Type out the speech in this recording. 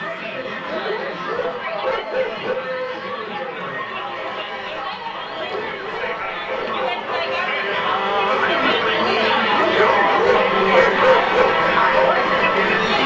(no speech)